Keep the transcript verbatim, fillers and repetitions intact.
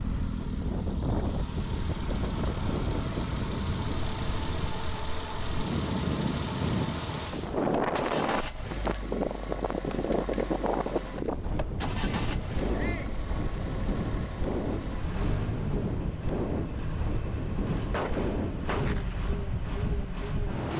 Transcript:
(no speech)